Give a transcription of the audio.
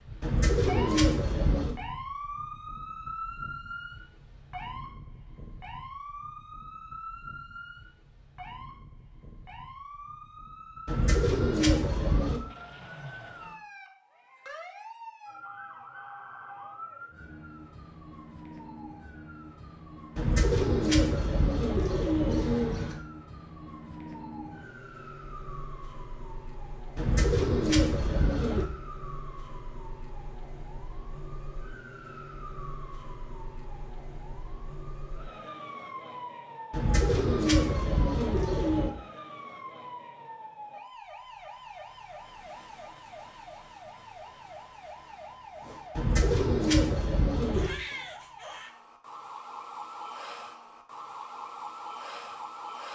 (no speech)